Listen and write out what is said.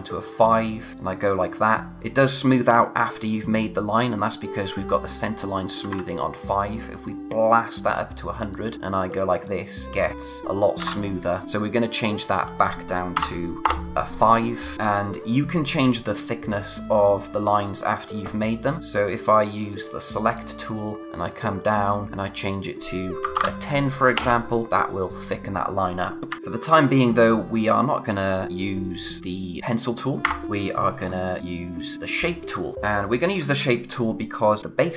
to a 5, and I go like that. It does smooth out after you've made the line, and that's because we've got the center line smoothing on 5. If we blast that up to 100 and I go like this, it gets a lot smoother. So we're going to change that back down to a 5, and you can change the thickness of the lines after you've made them. So if I use the select tool and I come down and I change it to a 10, for example, that will thicken that line up. For the time being though, we are not going to use the pencil tool. We are going to use the shape tool, and we're going to use the shape tool because the base